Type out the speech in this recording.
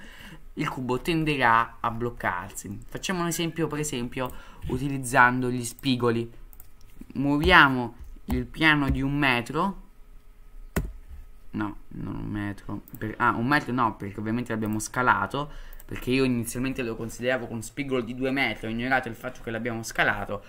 il cubo tenderà a bloccarsi. Facciamo un esempio, per esempio, utilizzando gli spigoli. Muoviamo il piano di 1 metro. No, non 1 metro. 1 metro no, perché ovviamente l'abbiamo scalato. Perché io inizialmente lo consideravo con spigolo di 2 metri. Ho ignorato il fatto che l'abbiamo scalato.